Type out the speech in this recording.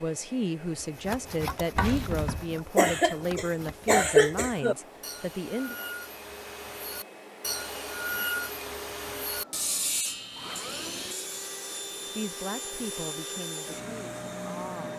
was he who suggested that Negroes be imported to labor in the fields and mines, that the these black people became the